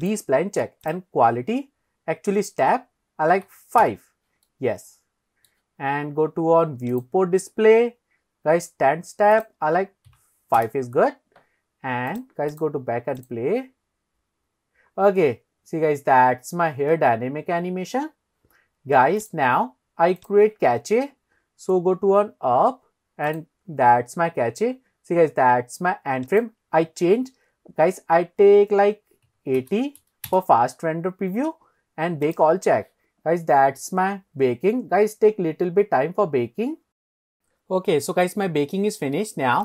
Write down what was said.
B spline check, and quality actually stack I like 5. Yes. And go to on viewport display. Guys, stand step I like 5 is good. And guys, go to back and play. Okay, see guys, that's my hair dynamic animation. Guys, now I create cache. So go to on up, and that's my cache. See guys, that's my end frame. I change. Guys, I take like 80 for fast render preview and bake all check. Guys, that's my baking. Guys, take little bit time for baking. Okay, so guys, my baking is finished now.